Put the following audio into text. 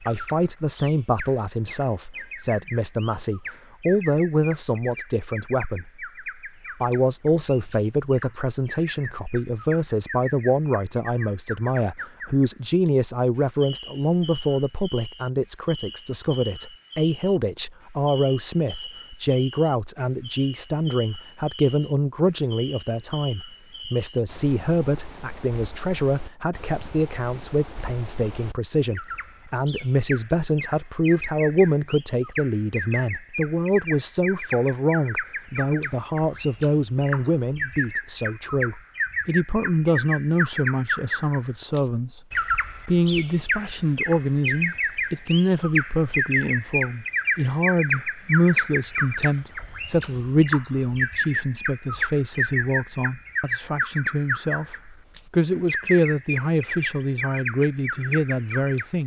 "I fight the same battle as himself," said Mr. Massey, although with a somewhat different weapon. I was also favoured with a presentation copy of verses by the one writer I most admire, whose genius I reverenced long before the public and its critics discovered it. A. Hilditch, R. O. Smith, J. Grout, and G. Standring had given ungrudgingly of their time. Mr. C. Herbert, acting as treasurer, had kept the accounts with painstaking precision, and Mrs. Besant had proved how a woman could take the lead of men. The world was so full of wrong, though the hearts of those men and women beat so true. A department does not know so much as some of its servants. Being a dispassionate organism, it can never be perfectly informed. A hard, merciless contempt settled rigidly on the chief inspector's face as he walked on, satisfaction to himself, because it was clear that the high official desired greatly to hear that very thing.